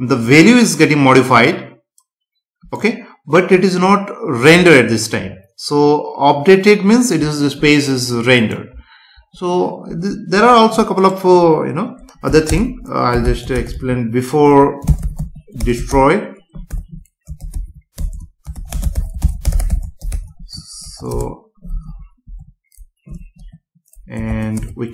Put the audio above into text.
the value is getting modified, okay, but it is not rendered at this time. So updated means it is the space is rendered. So there are also a couple of other thing. I'll just explain. Before destroy, so and we